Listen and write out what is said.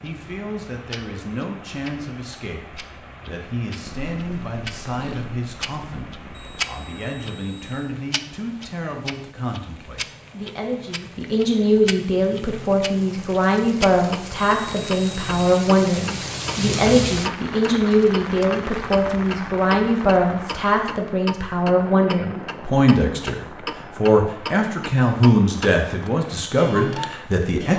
He feels that there is no chance of escape, that he is standing by the side of his coffin, on the edge of an eternity too terrible to contemplate. The energy, the ingenuity daily put forth in these grimy burrows taxed a brain power of wondering. The energy, the ingenuity daily put forth in these grimy burrows taxed the brain's power of wondering. Poindexter. For after Calhoun's death, it was discovered that the